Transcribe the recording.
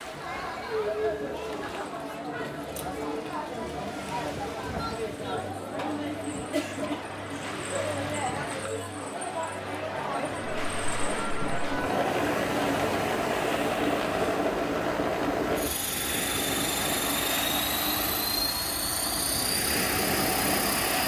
(no speech)